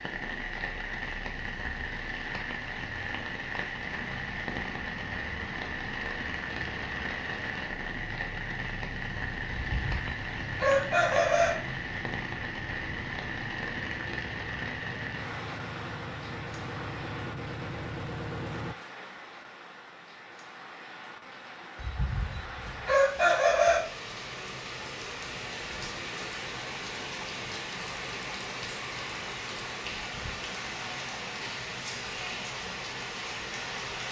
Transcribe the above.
(no speech)